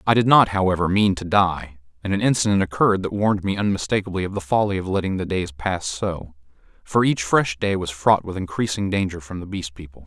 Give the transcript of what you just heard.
I did not, however, mean to die, and an incident occurred that warned me unmistakably of the folly of letting the days pass so, for each fresh day was fraught with increasing danger from the Beast People.